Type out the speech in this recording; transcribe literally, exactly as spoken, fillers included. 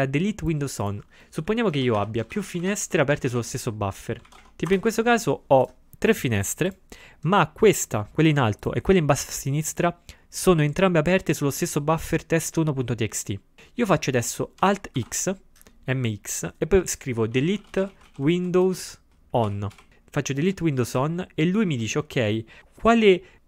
Delete Windows On. Supponiamo che io abbia più finestre aperte sullo stesso buffer. Tipo in questo caso ho tre finestre, ma questa, quella in alto e quella in basso a sinistra, sono entrambe aperte sullo stesso buffer test uno punto t x t. Io faccio adesso Alt X, M X, e poi scrivo Delete Windows On. Faccio Delete Windows On e lui mi dice ok, quale